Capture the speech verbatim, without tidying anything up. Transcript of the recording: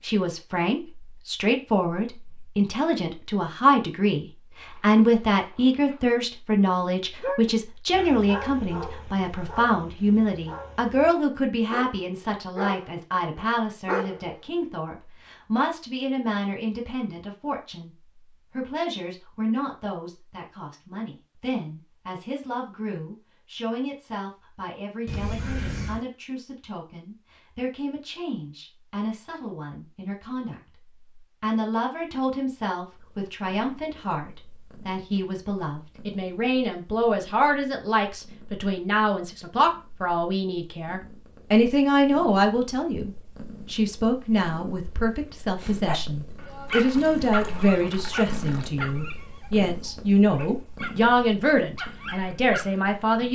She was frank, straightforward, intelligent to a high degree, and with that eager thirst for knowledge which is generally accompanied by a profound humility. A girl who could be happy in such a life as Ida Palliser lived at Kingthorpe must be in a manner independent of fortune. Her pleasures were not those that cost money. Then, as his love grew, showing itself by every delicate and unobtrusive token, there came a change, and a subtle one, in her conduct, and the lover told himself with triumphant heart that he was beloved. "It may rain and blow as hard as it likes between now and six o'clock, for all we need care." "Anything I know I will tell you." She spoke now with perfect self-possession. "It is no doubt very distressing to you, yet you know." "Young and verdant, and I dare say my father